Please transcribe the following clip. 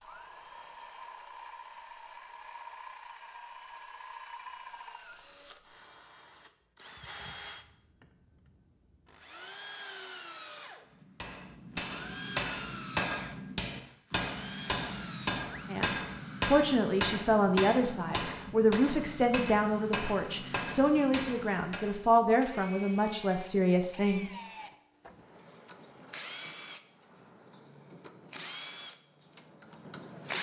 Fortunately, she fell on the other side, where the roof extended down over the porch, so nearly to the ground that a fall therefrom was a much less serious thing.